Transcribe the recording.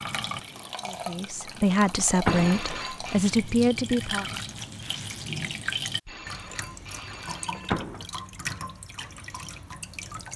In case they had to separate, as it appeared to be possible.